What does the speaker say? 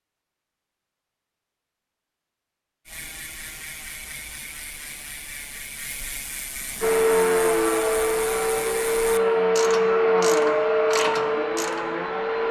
(no speech)